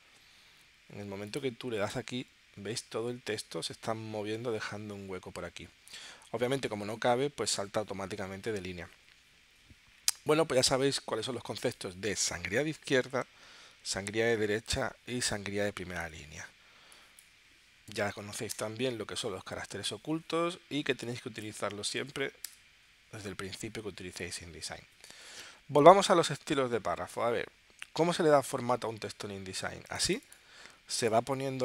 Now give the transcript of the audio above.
En el momento que tú le das aquí, veis, todo el texto se está moviendo dejando un hueco por aquí. Obviamente, como no cabe, pues salta automáticamente de línea. Bueno, pues ya sabéis cuáles son los conceptos de sangría de izquierda, sangría de derecha y sangría de primera línea. Ya conocéis también lo que son los caracteres ocultos y que tenéis que utilizarlos siempre desde el principio que utilicéis InDesign. Volvamos a los estilos de párrafo. A ver, ¿cómo se le da formato a un texto en InDesign? Así se va poniendo